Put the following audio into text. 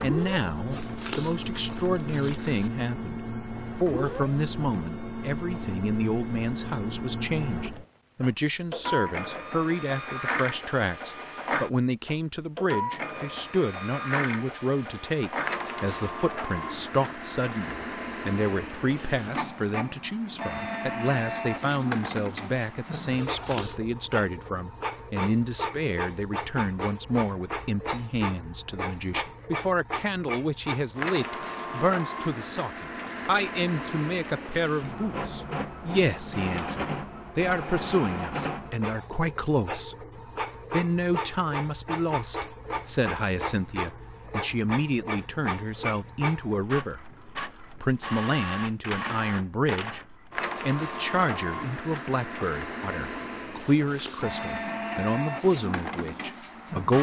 And now, the most extraordinary thing happened, for from this moment everything in the old man's house was changed. The magician's servants hurried after the fresh tracks, but when they came to the bridge they stood not knowing which road to take, as the footprints stopped suddenly, and there were 3 paths for them to choose from. At last they found themselves back at the same spot they had started from, and in despair they returned once more with empty hands to the magician. "Before a candle which he has lit burns to the socket, I am to make a pair of boots." "Yes," he answered, "they are pursuing us, and are quite close." "Then no time must be lost," said Hyacinthia, and she immediately turned herself into a river, Prince Milan into an iron bridge, and the charger into a blackbird otter, clear as crystal, and on the bosom of which a golden